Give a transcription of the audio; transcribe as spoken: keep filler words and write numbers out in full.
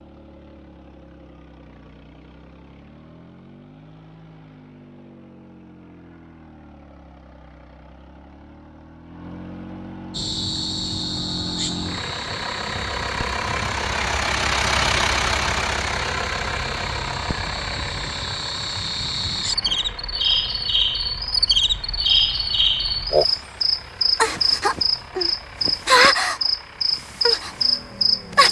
(no speech)